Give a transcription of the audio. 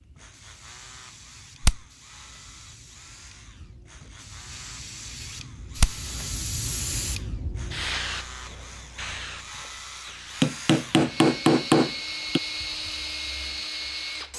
(no speech)